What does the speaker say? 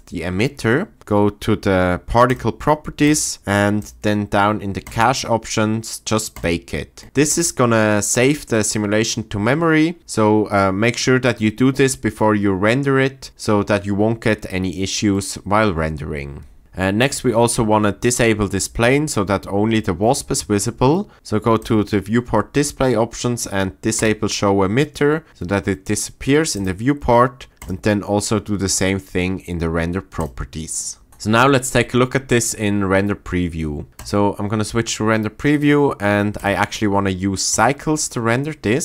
the emitter, go to the particle properties, and then down in the cache options, just bake it. This is gonna save the simulation to memory, so make sure that you do this before you render it, so that you won't get any issues while rendering. Next, we also want to disable this plane so that only the wasp is visible. So go to the viewport display options and disable show emitter so that it disappears in the viewport, and then also do the same thing in the render properties. So now let's take a look at this in render preview. So I'm going to switch to render preview, and I actually want to use cycles to render this.